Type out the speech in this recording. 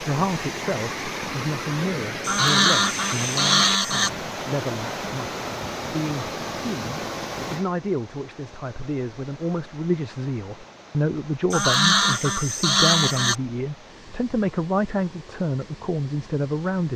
The heart itself is nothing more nor less than a large, leather-like muscle. Being human is an ideal to which this type adheres with an almost religious zeal. Note that the jaw bones, as they proceed downward under the ear, tend to make a right-angled turn at the corners instead of a rounded